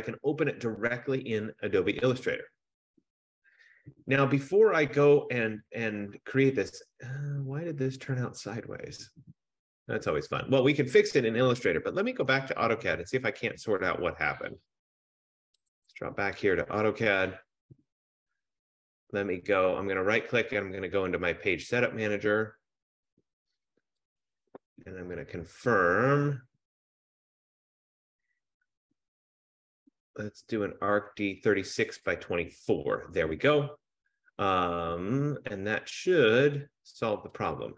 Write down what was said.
can open it directly in Adobe Illustrator. Now, before I go and create this, why did this turn out sideways? That's always fun. Well, we can fix it in Illustrator, but let me go back to AutoCAD and see if I can't sort out what happened. Let's drop back here to AutoCAD. Let me go, I'm going to right click and I'm going to go into my page setup manager. And I'm going to confirm. Let's do an ArcD 36 by 24. There we go. And that should solve the problem.